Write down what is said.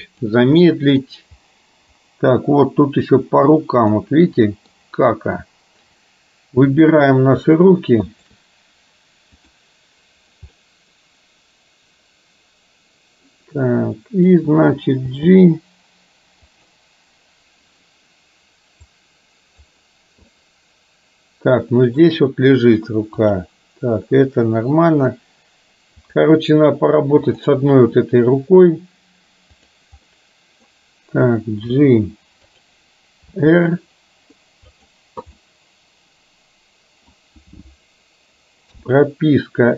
замедлить. Так, вот тут еще по рукам. Вот видите, как. Выбираем наши руки. Так, и значит G. Так, ну здесь вот лежит рука. Так, это нормально. Короче, надо поработать с одной вот этой рукой. Так, G, R. Прописка